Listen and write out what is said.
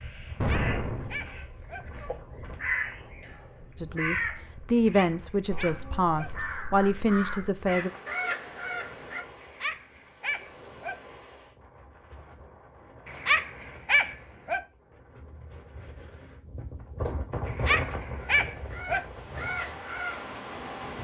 at least, the events which had just passed, while he finished his affairs of